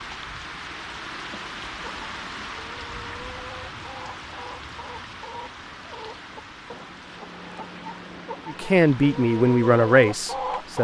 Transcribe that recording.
You can beat me when we run a race.